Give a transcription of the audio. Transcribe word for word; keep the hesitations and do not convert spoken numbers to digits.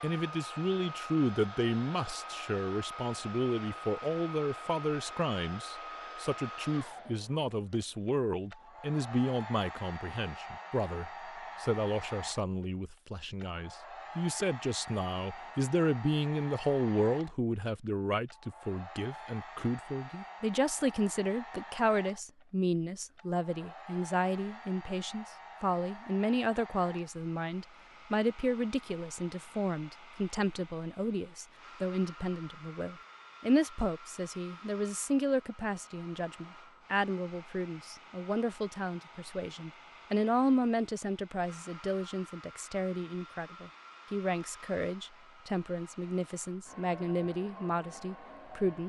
And if it is really true that they must share responsibility for all their father's crimes, such a truth is not of this world and is beyond my comprehension. Brother, said Aloshar suddenly with flashing eyes, you said just now, is there a being in the whole world who would have the right to forgive and could forgive? They justly consider that cowardice, meanness, levity, anxiety, impatience, folly, and many other qualities of the mind might appear ridiculous and deformed, contemptible and odious, though independent of the will. In this Pope, says he, there was a singular capacity in judgment, admirable prudence, a wonderful talent of persuasion, and in all momentous enterprises a diligence and dexterity incredible. He ranks courage, temperance, magnificence, magnanimity, modesty, prudence,